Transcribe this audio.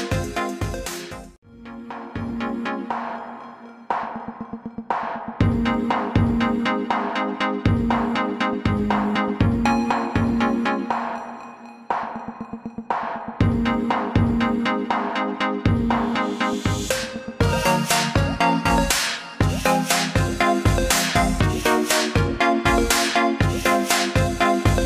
(no speech)